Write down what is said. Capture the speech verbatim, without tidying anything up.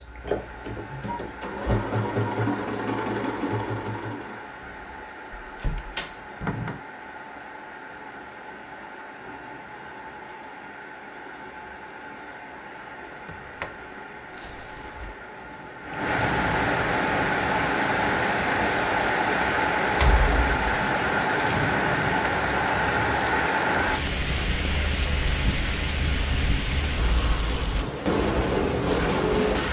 (no speech)